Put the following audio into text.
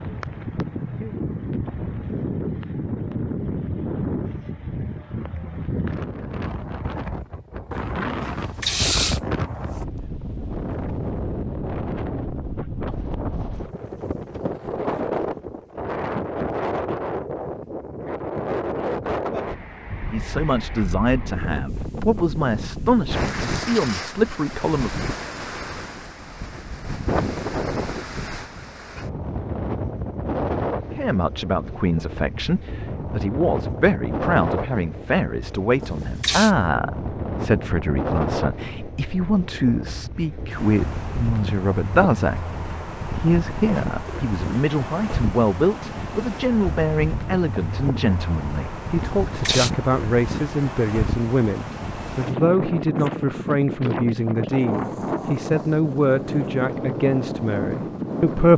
He so much desired to have. What was my astonishment to see on the slippery column of... care much about the Queen's affection, but he was very proud of having fairies to wait on him. "Ah," said Frederic Larsan, "if you want to speak with Monsieur Robert Darzac, he is here." He was of middle height and well-built, with a general bearing elegant and gentlemanly. He talked to Jack about races and billiards and women, but though he did not refrain from abusing Nadine, he said no word to Jack against Mary. No